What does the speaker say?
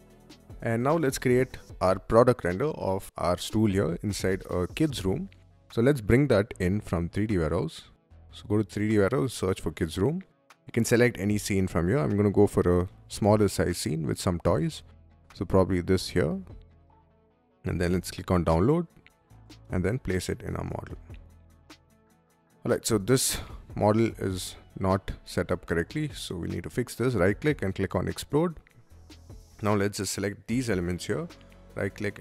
And now let's create our product render of our stool here inside a kids room. So let's bring that in from 3D Warehouse. So go to 3D Warehouse, search for kids room. You can select any scene from here. I'm going to go for a smaller size scene with some toys. So probably this here. And then let's click on download and then place it in our model. Alright, so this model is not set up correctly. So we need to fix this. Right click and click on explode. Now let's just select these elements here. Right click